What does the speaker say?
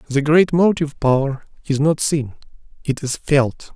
The great motive power is not seen, it is felt.